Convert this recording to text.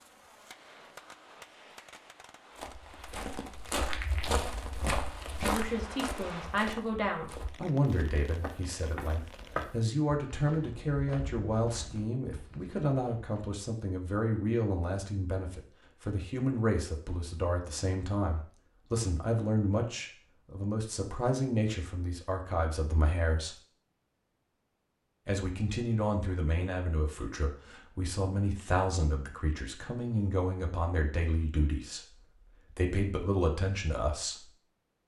She wishes teaspoons. I shall go down. I wonder, David, he said at length, as you are determined to carry out your wild scheme, if we could not accomplish something of very real and lasting benefit for the human race of Pellucidar at the same time. Listen, I've learned much of a most surprising nature from these archives of the Mahars. As we continued on through the main avenue of Phutra, we saw many thousand of the creatures coming and going upon their daily duties. They paid but little attention to us.